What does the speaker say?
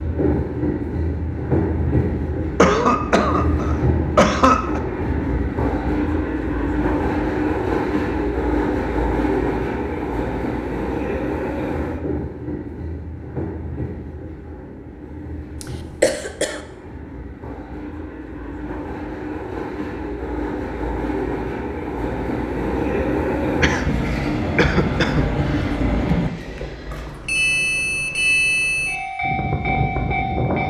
(no speech)